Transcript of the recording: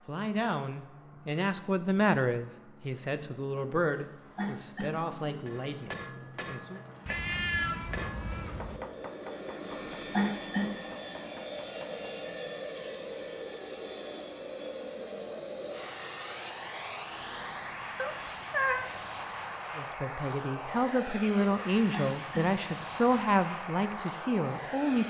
"Fly down and ask what the matter is," he said to the little bird, who sped off like lightning. Whispered Peggotty, "Tell the pretty little angel that I should so have liked to see her, only